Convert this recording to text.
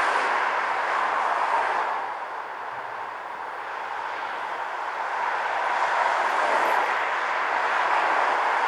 (no speech)